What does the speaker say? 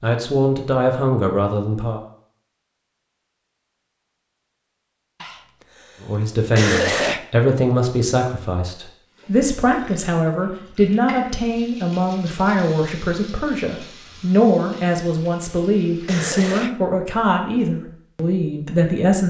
I had sworn to die of hunger rather than part. Or his defenders. Everything must be sacrificed. This practice, however, did not obtain among the fire worshippers of Persia, nor, as was once believed, in Sumer or Akkad either. Believed that the essence